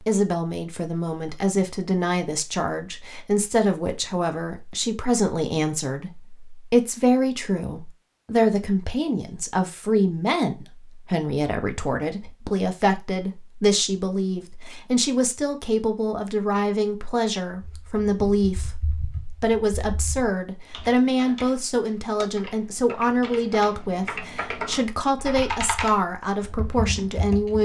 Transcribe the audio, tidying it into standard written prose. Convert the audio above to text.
Isabel made for the moment as if to deny this charge, instead of which, however, she presently answered, "It's very true. They're the companions of free men," Henrietta retorted, deeply affected. This she believed, and she was still capable of deriving pleasure from the belief. But it was absurd that a man both so intelligent and so honorably dealt with should cultivate a scar out of proportion to any wound.